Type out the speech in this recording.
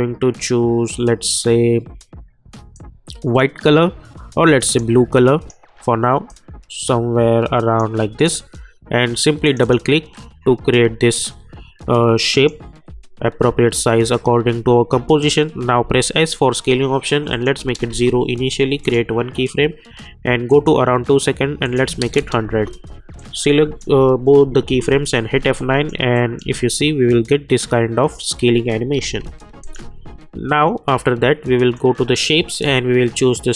going to choose, let's say, white color, or let's say blue color for now, somewhere around like this, and simply double click to create this shape, appropriate size according to our composition. Now press S for scaling option and let's make it 0 initially. Create one keyframe and go to around 2 seconds and let's make it 100. Select both the keyframes and hit F9, and if you see, we will get this kind of scaling animation. Now after that we will go to the shapes and we will choose the